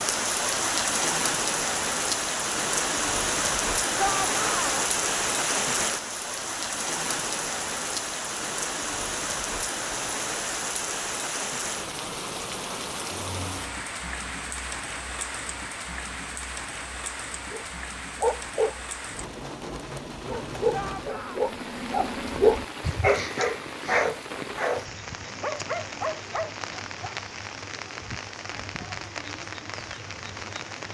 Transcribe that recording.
(no speech)